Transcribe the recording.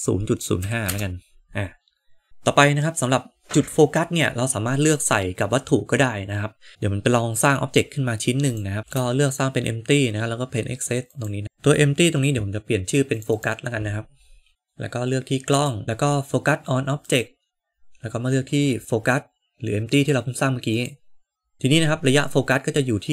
0.05 แล้วกันต่อไปนะครับสำหรับจุดโฟกัสเนี่ยเราสามารถเลือกใส่กับวัตถุก็ได้นะครับเดี๋ยวมันไปลองสร้างอ็อบเจกต์ขึ้นมาชิ้นหนึ่งนะครับก็เลือกสร้างเป็น empty นะแล้วก็เป็น access ตรงนี้นะตัว empty ตรงนี้เดี๋ยวผมจะเปลี่ยนชื่อเป็นโฟกัสแล้วกันนะครับแล้วก็เลือกที่กล้องแล้วก็โฟกัส on object แล้วก็มาเลือกที่โฟกัสหรือ empty ที่เราเพิ่งสร้างเมื่อกี้ทีนี้นะครับระยะโฟกัสก็จะอยู่ที่